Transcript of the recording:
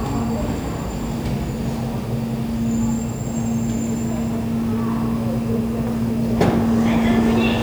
(no speech)